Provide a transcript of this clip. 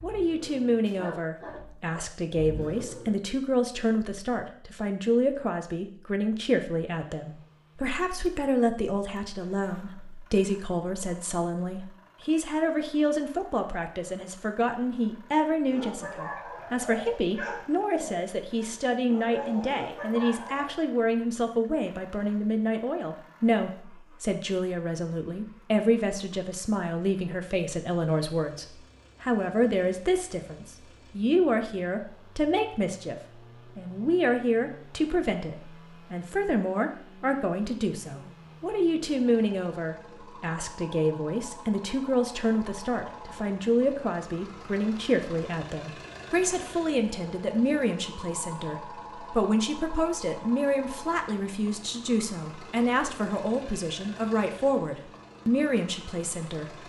"What are you two mooning over?" asked a gay voice, and the two girls turned with a start to find Julia Crosby grinning cheerfully at them. "Perhaps we'd better let the old hatchet alone," Daisy Culver said sullenly. "He's head over heels in football practice and has forgotten he ever knew Jessica. As for Hippy, Nora says that he's studying night and day, and that he's actually wearing himself away by burning the midnight oil." "No," said Julia resolutely, every vestige of a smile leaving her face at Eleanor's words. "However, there is this difference. You are here to make mischief, and we are here to prevent it, and furthermore are going to do so." "What are you two mooning over?" asked a gay voice, and the two girls turned with a start to find Julia Crosby grinning cheerfully at them. Grace had fully intended that Miriam should play center, but when she proposed it, Miriam flatly refused to do so and asked for her old position of right forward. Miriam should play center,